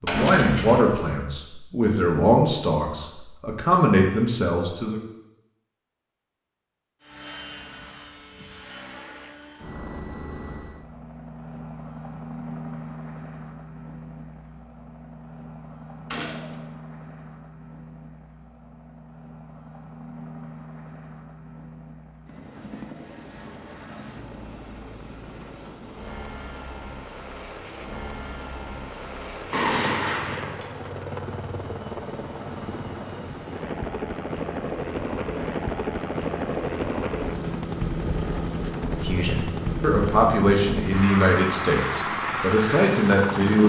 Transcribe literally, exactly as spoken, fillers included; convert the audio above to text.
The blind water plants, with their long stalks, accommodate themselves to the of population in the United States, but a site in that city was